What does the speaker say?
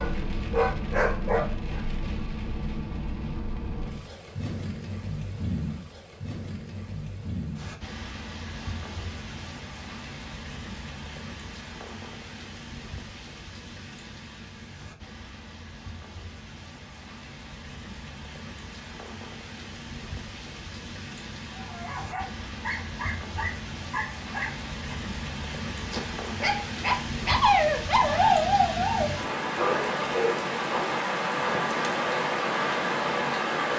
(no speech)